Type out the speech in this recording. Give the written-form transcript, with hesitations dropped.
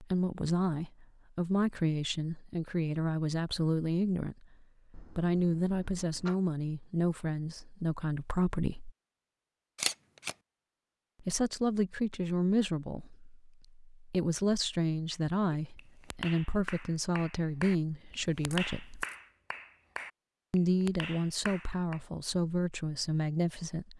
And what was I? Of my creation and creator I was absolutely ignorant, but I knew that I possessed no money, no friends, no kind of property. If such lovely creatures were miserable, it was less strange that I, an imperfect and solitary being, should be wretched. Indeed, at once so powerful, so virtuous and magnificent,